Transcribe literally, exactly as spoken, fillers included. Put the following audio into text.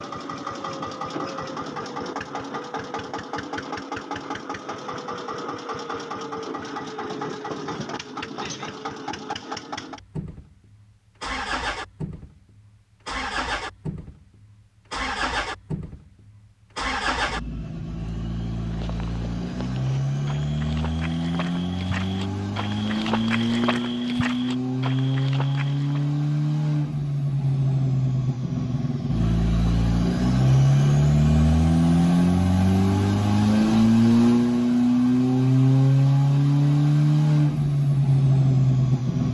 (no speech)